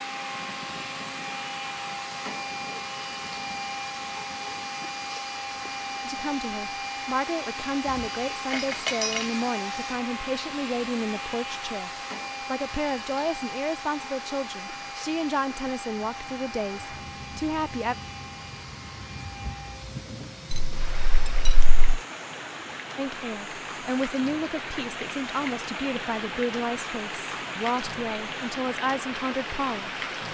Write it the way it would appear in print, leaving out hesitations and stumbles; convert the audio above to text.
To come to her, Margaret would come down the great sunbaked stairway in the morning to find him patiently waiting in the porch chair. Like a pair of joyous and irresponsible children, she and John Tennyson walked through the days, too happy air, and with a new look of peace that seemed almost to beautify the brutalized face, washed gray, until his eyes encountered Paula,